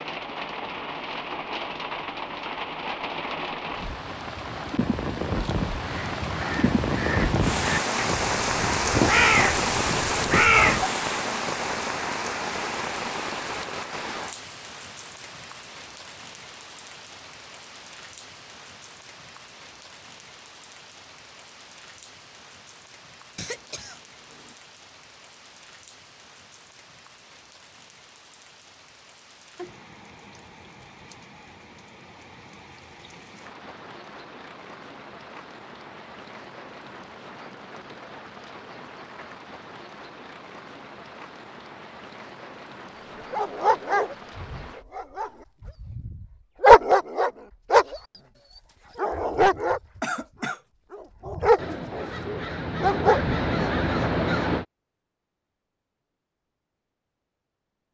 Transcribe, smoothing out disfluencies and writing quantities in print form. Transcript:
(no speech)